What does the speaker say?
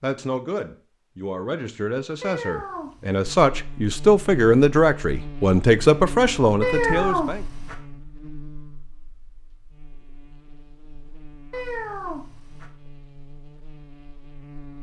That's no good. You are registered as assessor, and as such, you still figure in the directory. One takes up a fresh loan at the Taylor's Bank.